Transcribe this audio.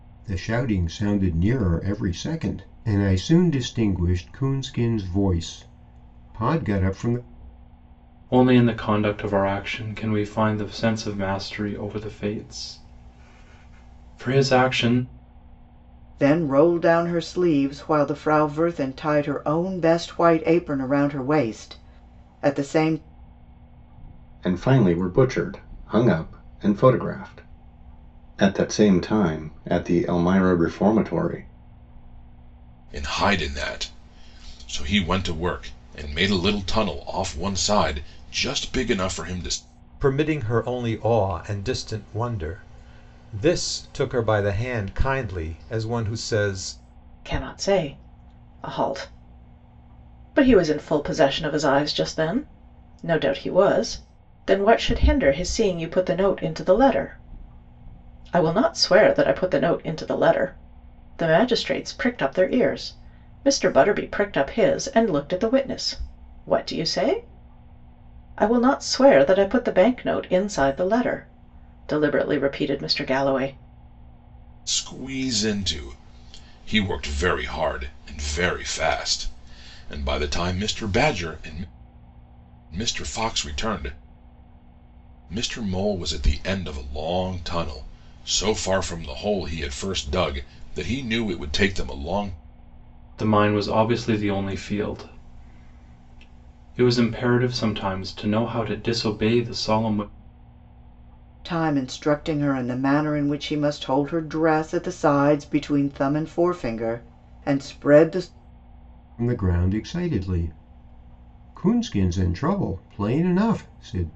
The shouting sounded nearer every second, and I soon distinguished Coonskin's voice. Pod got up from the... Only in the conduct of our action can we find the sense of mastery over the fates. For his action... Then rolled down her sleeves while the Frau Wirthin tied her own best white apron around her waist. At the same... And finally were butchered, hung up, and photographed. At that same time, at the Elmira Reformatory. And hide in that. So he went to work and made a little tunnel off one side, just big enough for him to... Permitting her only awe and distant wonder. This took her by the hand kindly, as one who says, Cannot say. A halt. But he was in full possession of his eyes just then. No doubt he was. Then what should hinder his seeing you put the note into the letter? I will not swear that I put the note into the letter. The magistrates pricked up their ears. Mr. Butterby pricked up his, and looked at the witness. What do you say? I will not swear that I put the banknote inside the letter, deliberately repeated Mr. Galloway. Squeeze into. He worked very hard and very fast, and by the time Mr. Badger and Mr. Fox returned, Mr. Mole was at the end of a long tunnel, so far from the hole he had first dug that he knew it would take them a long... The mine was obviously the only field. It was imperative sometimes to know how to disobey the solemn... Time instructing her in the manner in which she must hold her dress at the sides between thumb and forefinger, and spread the... From the ground excitedly. Coonskin's in trouble, plain enough, said